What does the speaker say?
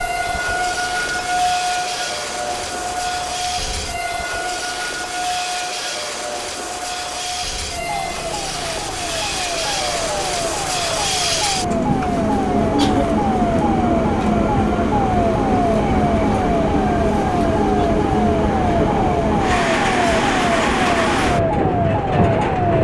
(no speech)